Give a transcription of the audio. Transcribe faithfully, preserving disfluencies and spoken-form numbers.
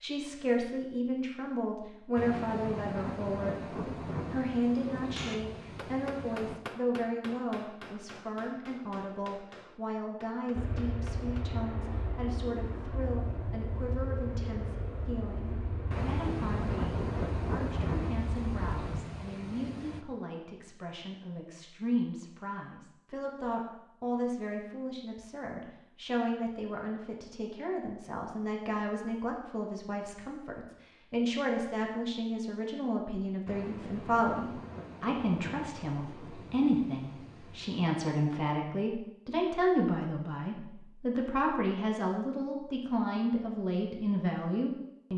She scarcely even trembled when her father led her forward. Her hand did not shake, and her voice, though very low, was firm and audible, while Guy's deep, sweet tones had a sort of thrill and quiver of intense feeling. Madame Conway arched her handsome brows in a mutely polite expression of extreme surprise. Philip thought all this very foolish and absurd, showing that they were unfit to take care of themselves, and that Guy was neglectful of his wife's comforts, in short, establishing his original opinion of their youth and folly. "I can trust him with anything," she answered emphatically. "Did I tell you, by the by, that the property has a little declined of late in value?"